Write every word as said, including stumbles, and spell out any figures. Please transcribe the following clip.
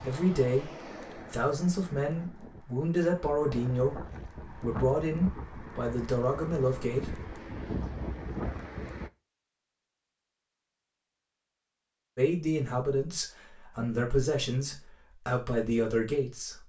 Every day, thousands of men wounded at Borodino were brought in by the Daragomilov gate. Bade the inhabitants and their possessions out by the other gates.